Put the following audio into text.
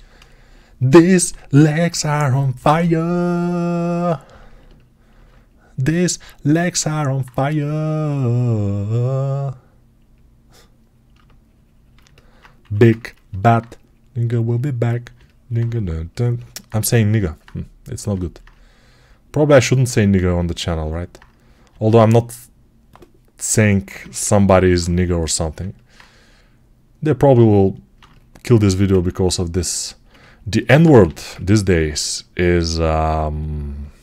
These legs are on fire. These legs are on fire. Big bad nigga will be back. Nigga, I'm saying nigga. It's not good. Probably I shouldn't say nigga on the channel, right? Although I'm not saying somebody is nigga or something. They probably will kill this video because of this. The N-word these days is